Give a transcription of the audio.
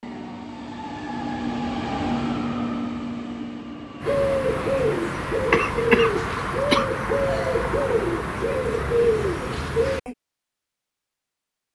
(no speech)